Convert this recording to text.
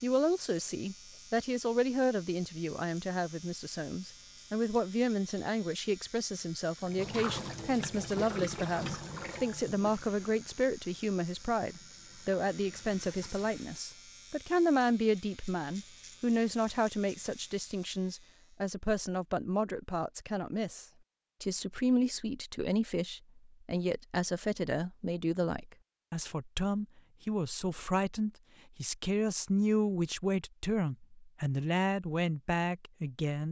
You will also see that he has already heard of the interview I am to have with Mr. Solmes, and with what vehemence and anguish he expresses himself on the occasion. Hence Mr. Lovelace, perhaps, thinks it the mark of a great spirit to humour his pride, though at the expense of his politeness. But can the man be a deep man, who knows not how to make such distinctions as a person of but moderate parts cannot miss? 'Tis supremely sweet to any fish, and yet as a fetida may do the like. As for Tom, he was so frightened, he scarce knew which way to turn, and the lad went back again